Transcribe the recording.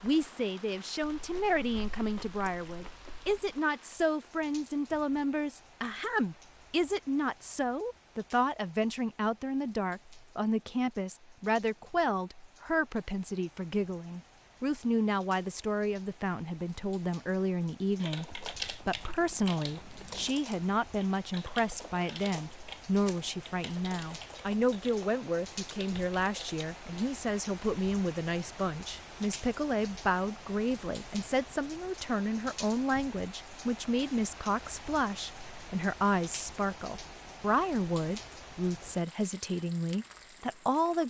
We say they have shown temerity in coming to Briarwood. Is it not so, friends and fellow members? Ahem! Is it not so?" The thought of venturing out there in the dark on the campus rather quelled her propensity for giggling. Ruth knew now why the story of the fountain had been told them earlier in the evening, but personally, she had not been much impressed by it then, nor was she frightened now. "I know Gil Wentworth, who came here last year, and he says he'll put me in with a nice bunch." Miss Picolet bowed gravely and said something in return in her own language, which made Miss Cox blush and her eyes sparkle. "Briarwood," Ruth said hesitatingly, "that all the